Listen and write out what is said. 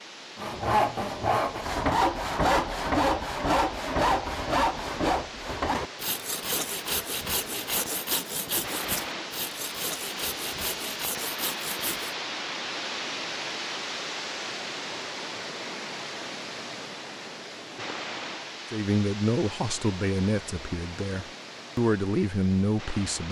Saving that no hostile bayonet appeared there. We were to leave him no peace about